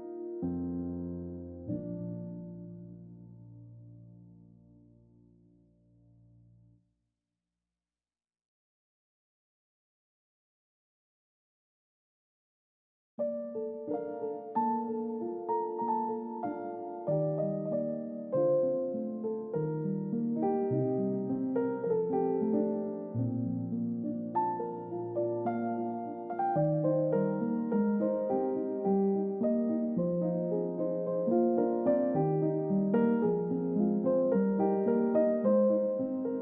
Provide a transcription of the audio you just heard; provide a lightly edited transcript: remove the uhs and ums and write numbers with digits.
(no speech)